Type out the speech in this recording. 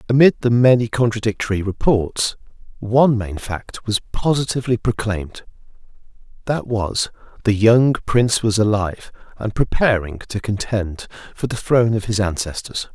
Amid the many contradictory reports, one main fact was positively proclaimed. That was, the young prince was alive and preparing to contend for the throne of his ancestors.